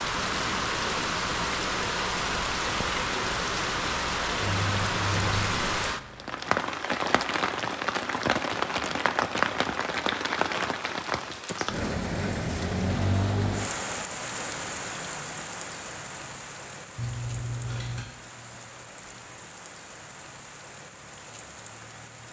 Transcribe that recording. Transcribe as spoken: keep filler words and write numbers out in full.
(no speech)